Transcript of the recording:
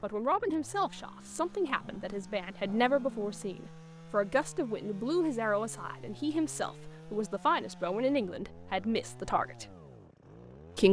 But when Robin himself shot, something happened that his band had never before seen. For a gust of wind blew his arrow aside, and he himself, who was the finest bowman in England, had missed the target.